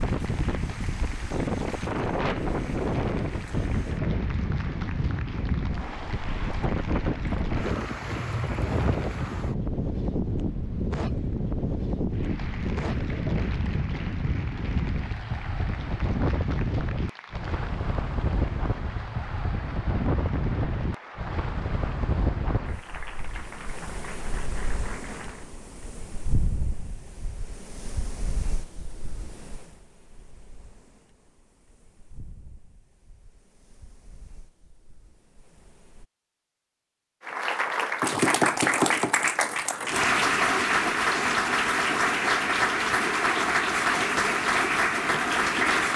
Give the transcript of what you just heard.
(no speech)